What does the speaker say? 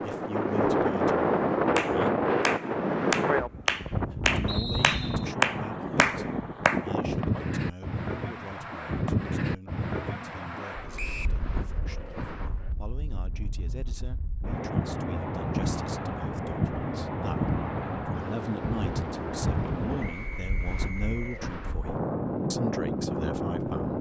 if you will to be interrupted. Right? Real. Normally, and to shorten our quiet, I should like to know what you would like to promote, what's known on Tinder as instant friction. Following our duty as editor, we trust we have done justice to both documents. That, from 11 at night until 7 in the morning, there was no retreat for him. And drakes of their £5.